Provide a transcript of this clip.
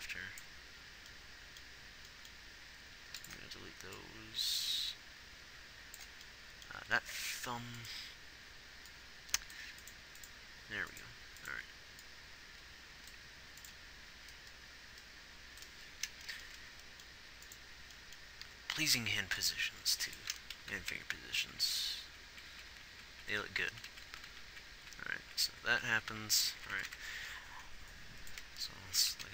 Sure. I'm gonna delete those. That thumb. There we go. Alright. Pleasing hand positions, too. And finger positions. They look good. Alright, so that happens. Alright. So let's